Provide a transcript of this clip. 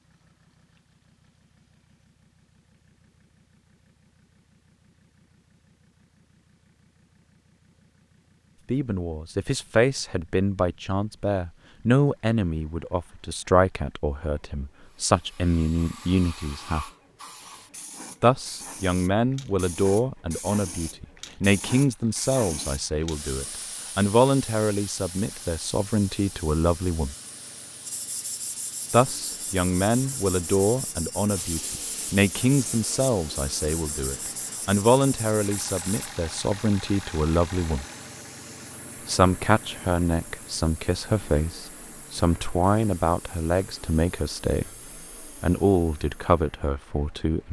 Theban Wars, if his face had been by chance bare, no enemy would offer to strike at or hurt him, such immunities hath. Thus young men will adore and honour beauty, nay kings themselves, I say, will do it, and voluntarily submit their sovereignty to a lovely woman. Thus young men will adore and honour beauty, nay kings themselves, I say, will do it, and voluntarily submit their sovereignty to a lovely woman. Some catch her neck, some kiss her face, some twine about her legs to make her stay, and all did covet her for to